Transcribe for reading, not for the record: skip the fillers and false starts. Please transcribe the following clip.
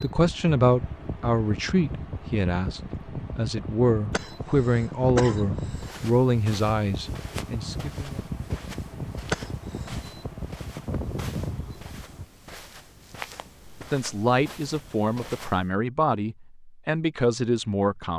The question about our retreat, he had asked, as it were, quivering all over, rolling his eyes, and skipping. Since light is a form of the primary body, and because it is more complex.